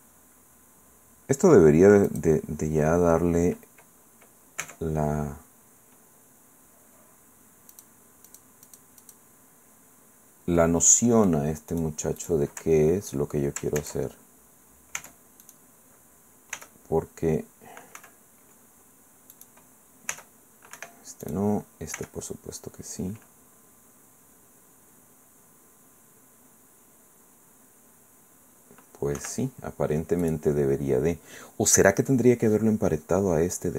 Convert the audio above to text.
Esto debería de ya darle la noción a este muchacho de qué es lo que yo quiero hacer. Porque este no, este por supuesto que sí. Pues sí, aparentemente debería de. ¿O será que tendría que haberlo emparentado a este de